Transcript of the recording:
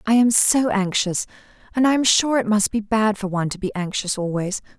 I am so anxious, and I am sure it must be bad for one to be anxious always,